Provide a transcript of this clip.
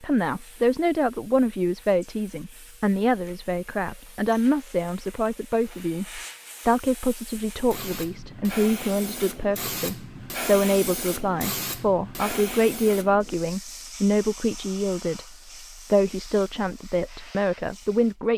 Come now, there is no doubt that one of you is very teasing, and the other is very crabbed, and I must say I am surprised at both of you. Thalcave positively talked to the beast, and Haruka understood perfectly, though unable to reply, for, after a great deal of arguing, the noble creature yielded, though he still champed a bit. America, the wind greatly